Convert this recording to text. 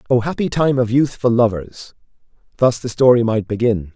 O happy time of youth for lovers! Thus the story might begin.